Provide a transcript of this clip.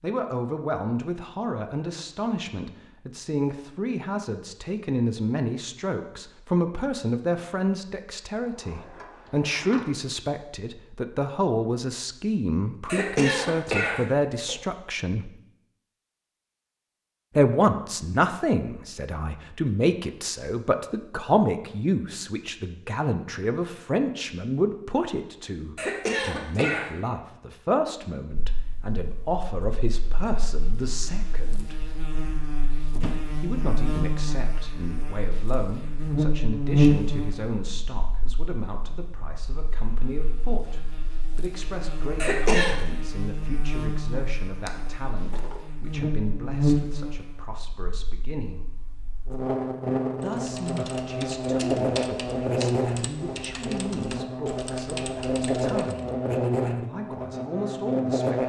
They were overwhelmed with horror and astonishment at seeing 3 hazards taken in as many strokes from a person of their friend's dexterity, and shrewdly suspected that the whole was a scheme preconcerted for their destruction. "There wants nothing," said I, "to make it so but the comic use which the gallantry of a Frenchman would put it to make love the first moment, and an offer of his person the second." He would not even accept, in the way of loan, such an addition to his own stock as would amount to the price of a company of foot, but expressed great confidence in the future exertion of that talent which had been blessed with such a prosperous beginning. Thus much is told of the place in which Chinese books are at the time, likewise of almost all the